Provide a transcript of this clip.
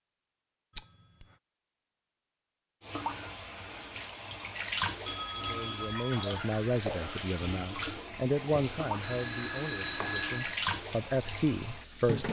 The remainder of my residence at Rivermount, and at one time held the onerous position of FC First